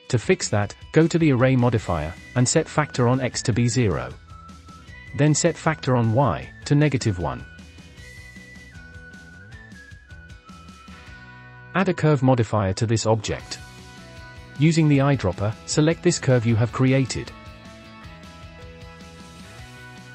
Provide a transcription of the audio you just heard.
To fix that, go to the array modifier, and set factor on x to be 0. Then set factor on y to -1. Add a curve modifier to this object. Using the eyedropper, select this curve you have created.